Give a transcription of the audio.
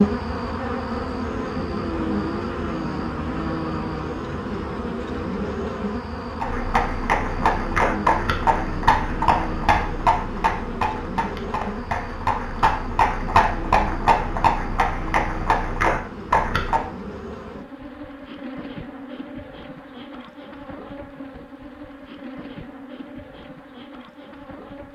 (no speech)